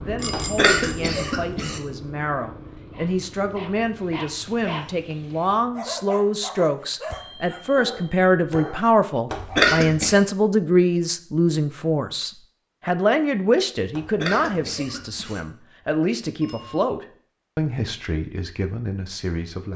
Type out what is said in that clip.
Then the cold began to bite into his marrow, and he struggled manfully to swim, taking long, slow strokes, at first comparatively powerful, by insensible degrees losing force. Had Lanyard wished it, he could not have ceased to swim, at least to keep afloat. The following history is given in a series of